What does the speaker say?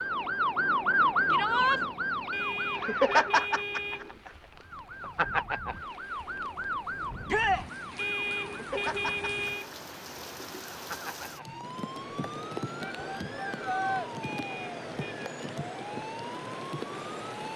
Get off!